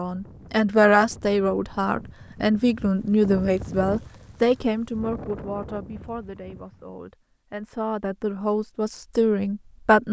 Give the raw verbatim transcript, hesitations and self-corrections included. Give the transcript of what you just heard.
And whereas they rowed hard, and Wiglund knew the ways well, they came to Mirkwood Water before the day was old, and saw that the host was stirring, but